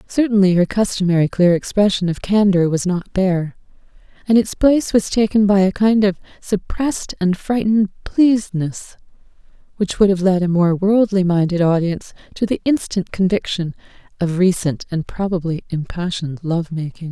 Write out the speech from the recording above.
Certainly her customary clear expression of candor was not there, and its place was taken by a kind of suppressed and frightened pleasedness, which would have led a more worldly-minded audience to the instant conviction of recent and probably impassioned love-making.